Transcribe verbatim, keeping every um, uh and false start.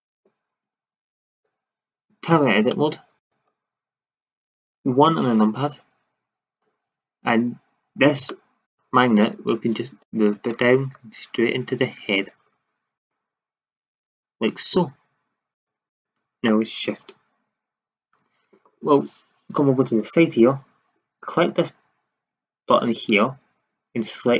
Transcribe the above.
Camera edit mode, one on the numpad, and this magnet we can just move it down straight into the head, like so. Now let's shift. Well, come over to the side here, click this button here and select